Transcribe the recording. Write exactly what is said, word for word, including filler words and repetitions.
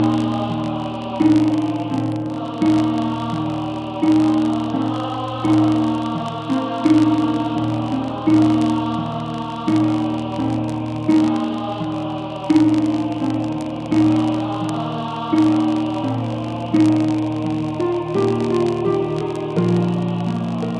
(no speech)